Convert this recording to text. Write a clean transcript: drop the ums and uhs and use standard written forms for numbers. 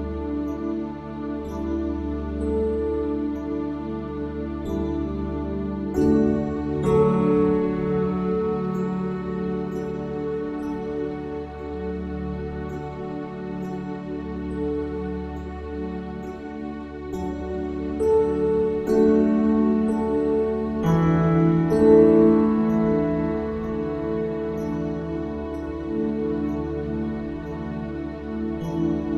(no speech)